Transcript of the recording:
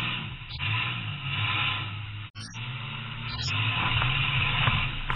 (no speech)